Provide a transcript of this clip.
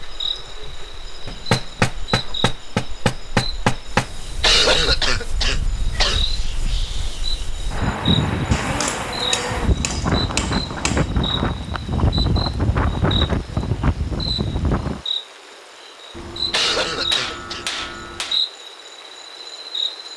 (no speech)